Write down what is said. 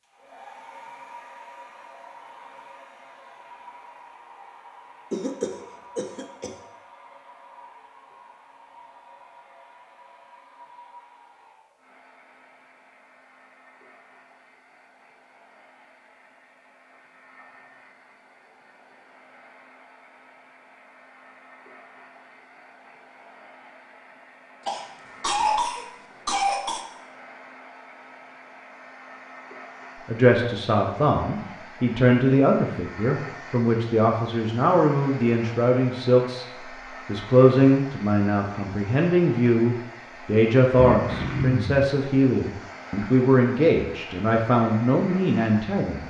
Addressed to Sa Thang, he turned to the other figure, from which the officers now removed the enshrouding silks, disclosing, to my now comprehending view, Dejah Thoris, Princess of Helium. And we were engaged, and I found no mean antagonist.